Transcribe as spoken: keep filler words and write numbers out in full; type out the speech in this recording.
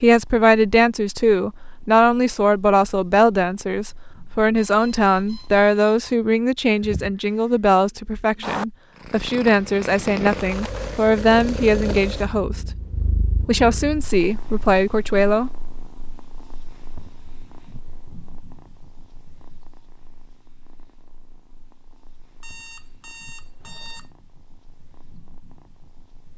He has provided dancers too, not only sword but also bell dancers, for in his own town there are those who ring the changes and jingle the bells to perfection. Of shoe dancers I say nothing, for of them he has engaged a host." "We shall soon see," replied Corchuelo.